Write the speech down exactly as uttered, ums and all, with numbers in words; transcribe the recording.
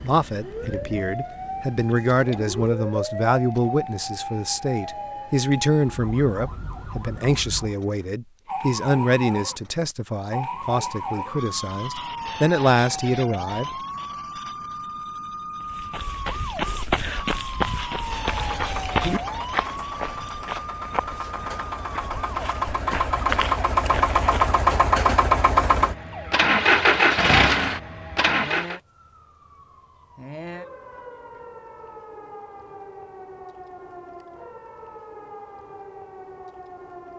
Moffat, it appeared, had been regarded as one of the most valuable witnesses for the state. His return from Europe had been anxiously awaited, his unreadiness to testify caustically criticized. Then at last he had arrived.